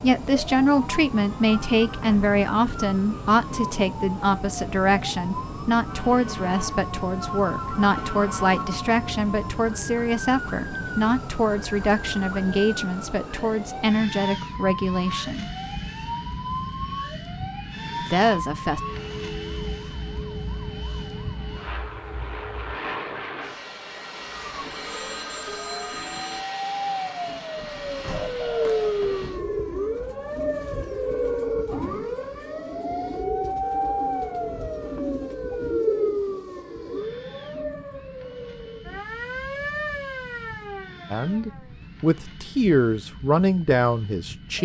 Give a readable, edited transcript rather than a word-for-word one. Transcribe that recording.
Yet this general treatment may take, and very often ought to take, the opposite direction, not towards rest but towards work, not towards light distraction but towards serious effort, not towards reduction of engagements but towards energetic regulation. There's a And with tears running down his chin,